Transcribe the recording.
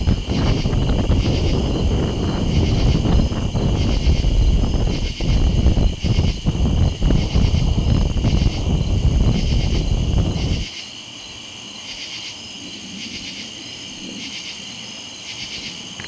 (no speech)